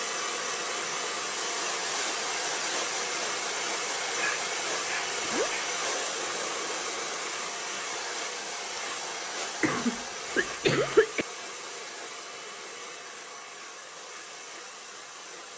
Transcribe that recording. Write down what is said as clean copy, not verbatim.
(no speech)